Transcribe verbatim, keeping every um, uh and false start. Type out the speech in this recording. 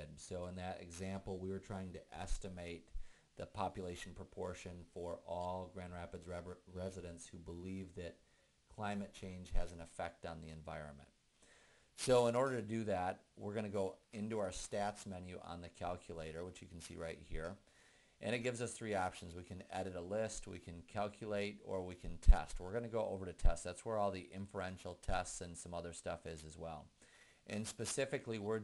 So in that example, we were trying to estimate the population proportion for all Grand Rapids re residents who believe that climate change has an effect on the environment. So in order to do that, we're going to go into our stats menu on the calculator, which you can see right here. And it gives us three options. We can edit a list, we can calculate, or we can test. We're going to go over to test. That's where all the inferential tests and some other stuff is as well. And specifically, we're